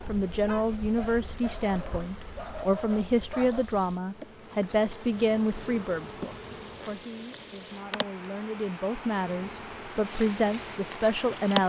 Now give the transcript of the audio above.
from the general university standpoint, or from the history of the drama, had best begin with Freeburg's book, for he is not only learned in both matters, but presents the special analysis